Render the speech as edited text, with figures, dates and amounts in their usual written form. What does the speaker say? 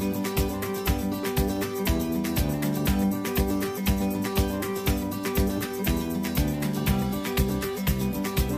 (no speech)